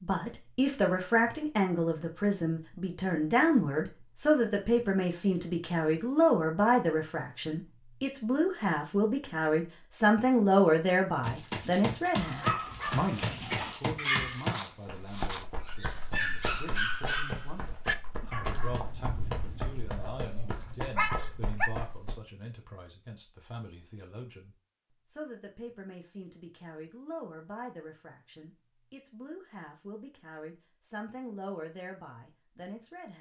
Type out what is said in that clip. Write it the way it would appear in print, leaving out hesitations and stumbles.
But if the refracting angle of the prism be turned downward, so that the paper may seem to be carried lower by the refraction, its blue half will be carried something lower thereby than its red half. Mind you, only admired by the landlord of the store, and the spring causing us wonder. I would rather tackle Tertullian Ioninus Gen than embark on such an enterprise against the family theologian. So that the paper may seem to be carried lower by the refraction, its blue half will be carried something lower thereby than its red half.